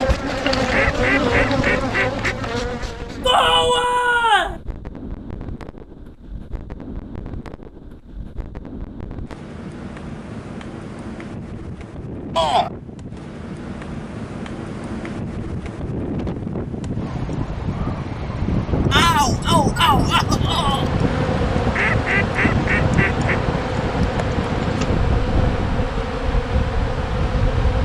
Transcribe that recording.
Boa! Oh! Au, au, au, au!